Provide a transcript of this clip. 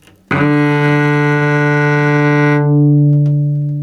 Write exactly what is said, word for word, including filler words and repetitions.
(no speech)